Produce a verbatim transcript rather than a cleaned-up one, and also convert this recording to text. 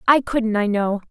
I couldn't, I know.